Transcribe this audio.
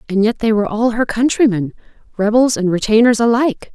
and yet they were all her countrymen, rebels and retainers alike.